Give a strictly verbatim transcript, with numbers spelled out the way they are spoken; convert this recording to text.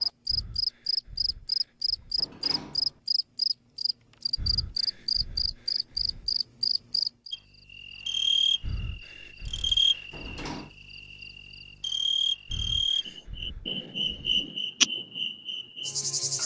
(no speech)